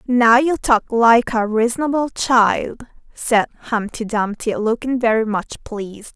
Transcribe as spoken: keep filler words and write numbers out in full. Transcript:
"Now you talk like a reasonable child," said Humpty Dumpty, looking very much pleased.